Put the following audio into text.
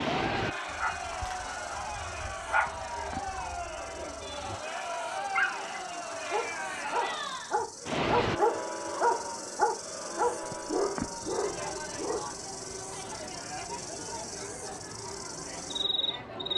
(no speech)